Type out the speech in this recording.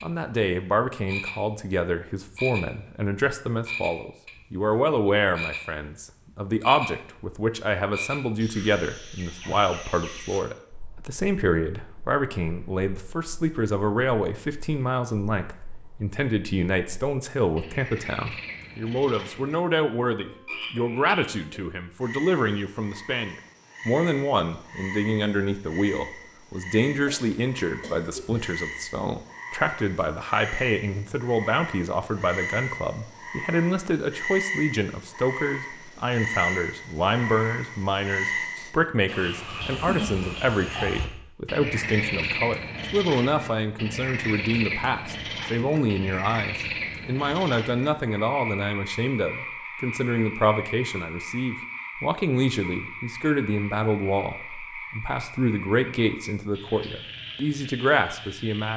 On that day Barbicane called together his 4 men and addressed them as follows: "You are well aware, my friends, of the object with which I have assembled you together in this wild part of Florida." At the same period Barbicane laid the first sleepers of a railway 15 miles in length, intended to unite Stones Hill with Tampa Town. "Your motives were no doubt worthy. Your gratitude to him for delivering you from the Spaniard." More than one, in digging underneath the wheel, was dangerously injured by the splinters of the stone. Attracted by the high pay and considerable bounties offered by the Gun Club, he had enlisted a choice legion of stokers, iron founders, lime burners, miners, brickmakers, and artisans of every trade, without distinction of color. "It's little enough I am concerned to redeem the past, save only in your eyes. In my own I've done nothing at all that I am ashamed of, considering the provocation I receive." Walking leisurely, he skirted the embattled wall, and passed through the great gates into the courtyard, easy to grasp as he imagined.